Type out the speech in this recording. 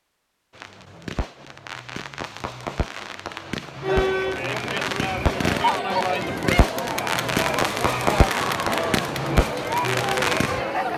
(no speech)